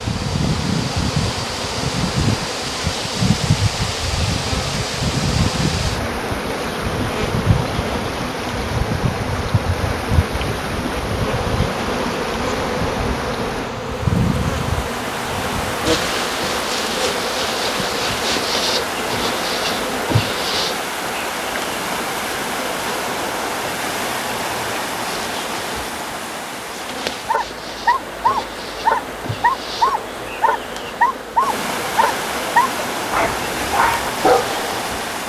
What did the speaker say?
(no speech)